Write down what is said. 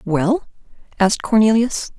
"Well?" asked Cornelius.